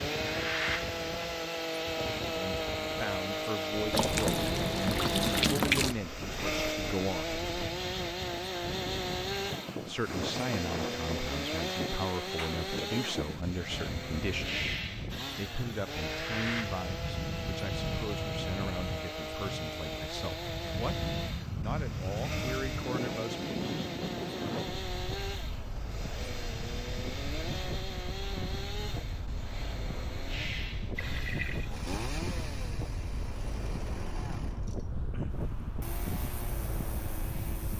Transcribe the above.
Found for voice growth. Over the mint before she could go on. Certain cyanide compounds might be powerful enough to do so under certain conditions. They put it up in tiny vials, which I suppose were sent around to different persons like myself. What? Not at all? Queried Coroner Busby.